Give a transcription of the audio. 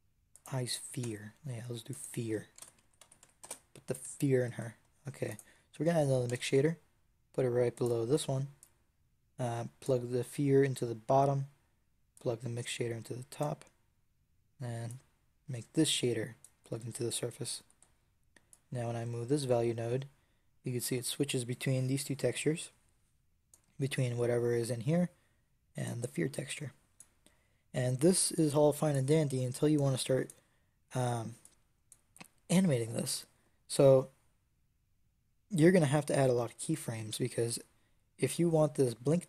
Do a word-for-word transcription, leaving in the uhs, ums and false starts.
Eyes fear. Yeah, let's do fear. Put the fear in her. Okay, so we're gonna add another mix shader. Put it right below this one. Uh, plug the fear into the bottom. Plug the mix shader into the top. And make this shader plug into the surface. Now when I move this value node, you can see it switches between these two textures, between whatever is in here and the fear texture. And this is all fine and dandy until you want to start um, animating this. So you're going to have to add a lot of keyframes, because if you want this blink